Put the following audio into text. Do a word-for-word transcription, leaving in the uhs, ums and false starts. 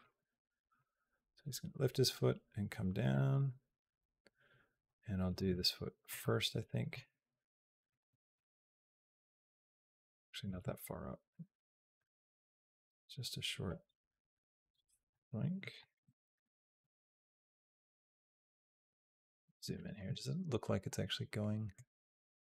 So he's going to lift his foot and come down. And I'll do this foot first, I think. Actually, not that far up. Just a short link. Zoom in here. Does it look like it's actually going?